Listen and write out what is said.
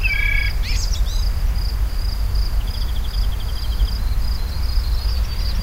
(no speech)